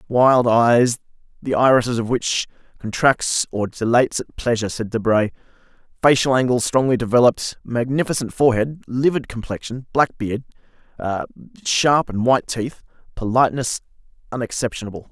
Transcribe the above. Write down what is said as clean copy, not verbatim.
Wild eyes, the irises of which contracts or dilates at pleasure, said Debray. Facial angles strongly developed, magnificent forehead, livid complexion, black beard, sharp and white teeth, politeness unexceptionable.